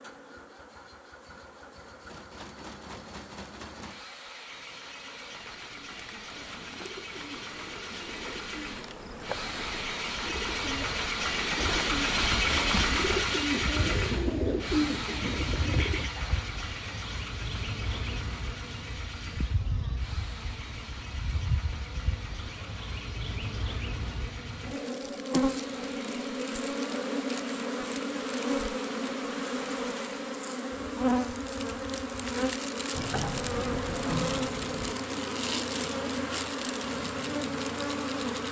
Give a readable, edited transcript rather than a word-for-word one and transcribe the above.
(no speech)